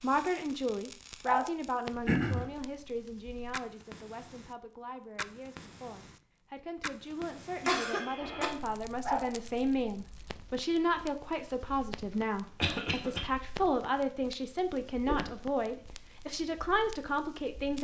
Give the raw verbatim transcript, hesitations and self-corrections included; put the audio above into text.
Margaret enjoyed browsing about among the colonial histories and genealogies of the Weston Public Library years before, had come to a jubilant certainty that Mother's grandfather must have been the same man, but she did not feel quite so positive now. Life is packed full of other things she simply cannot avoid. If she declines to complicate things